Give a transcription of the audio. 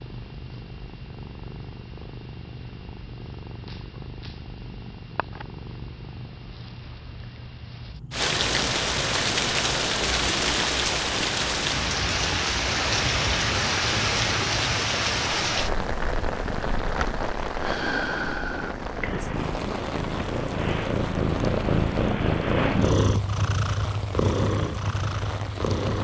(no speech)